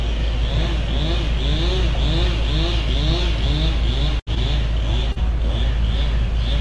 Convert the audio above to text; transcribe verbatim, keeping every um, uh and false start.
(no speech)